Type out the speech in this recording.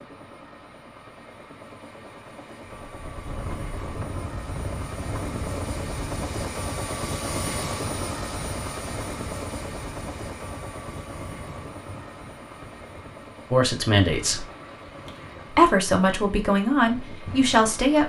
Its mandates. Ever so much will be going on. You shall stay up